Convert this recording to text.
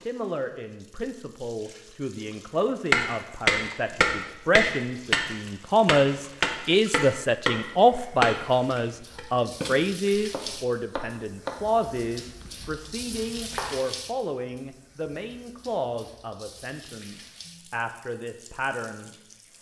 similar in principle to the enclosing of parenthetic expressions between commas is the setting off by commas of phrases or dependent clauses preceding or following the main clause of a sentence. After this pattern,